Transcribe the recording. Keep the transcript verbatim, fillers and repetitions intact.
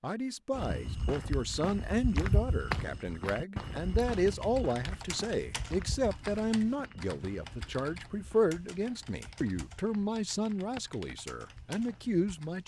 I despise both your son and your daughter, Captain Gregg, and that is all I have to say, except that I am not guilty of the charge preferred against me. You term my son rascally, sir, and accuse my